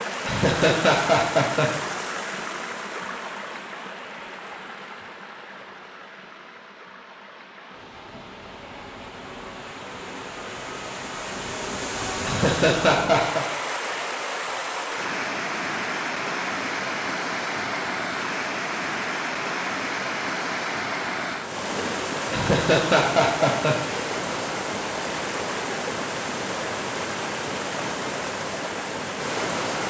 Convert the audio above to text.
(no speech)